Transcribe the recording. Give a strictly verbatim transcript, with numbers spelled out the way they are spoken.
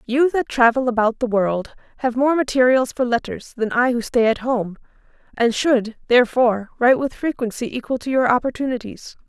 You that travel about the world have more materials for letters than I who stay at home, and should, therefore, write with frequency equal to your opportunities.